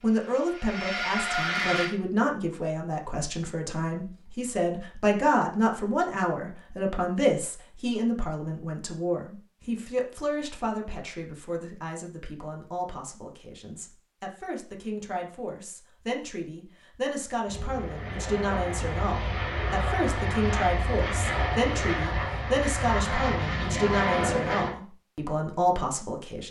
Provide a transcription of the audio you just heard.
When the Earl of Pembroke asked him whether he would not give way on that question for a time, he said, "By God, not for 1 hour," and upon this he and the Parliament went to war. He flourished Father Petre before the eyes of the people on all possible occasions. At first the king tried force, then treaty, then a Scottish Parliament, which did not answer at all. At first the king tried force, then treaty, then a Scottish Parliament, which did not answer at all. People on all possible occasions.